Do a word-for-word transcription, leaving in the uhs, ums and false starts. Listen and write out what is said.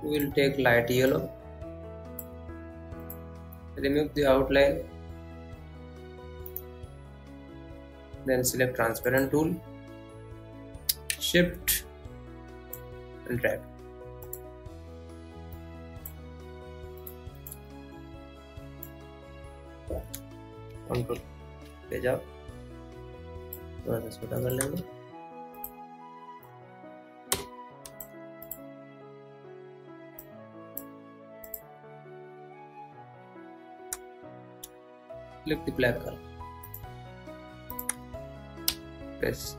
we will take light yellow, remove the outline, then select transparent tool, shift and drag. Control ले जाओ, थोड़ा सा छोटा कर लेंगे। Select the black color, press